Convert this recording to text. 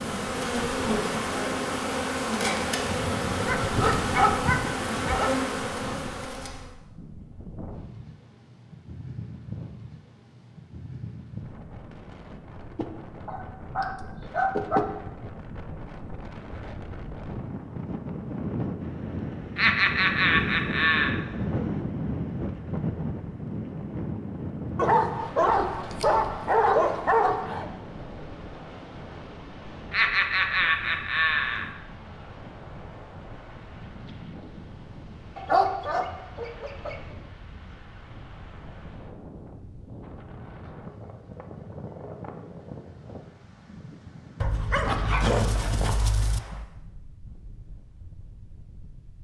(no speech)